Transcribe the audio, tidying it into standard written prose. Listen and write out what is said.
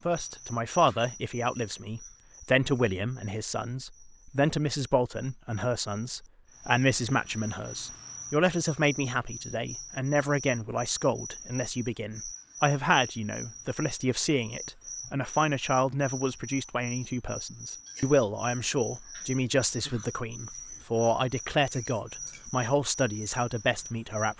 First to my father, if he outlives me, then to William and his sons, then to Mrs. Bolton and her sons, and Mrs. Matcham and hers. Your letters have made me happy today, and never again will I scold unless you begin. I have had, you know, the felicity of seeing it, and a finer child never was produced by any two persons. You will, I am sure, do me justice with the Queen, for I declare to God, my whole study is how to best meet her apprehensions.